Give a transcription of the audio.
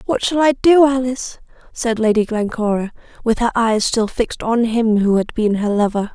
"What shall I do, Alice?" said Lady Glencora, with her eyes still fixed on him who had been her lover.